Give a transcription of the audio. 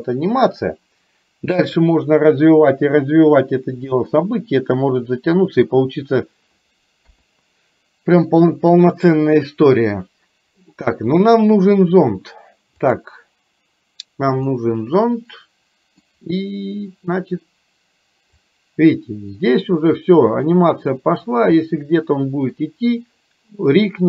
анимация. Дальше можно развивать и развивать это дело событий. Это может затянуться и получиться прям полноценная история. Так, ну нам нужен зонд. Так, нам нужен зонд. И, значит, видите, здесь уже все, анимация пошла. Если где-то он будет идти, рикнет.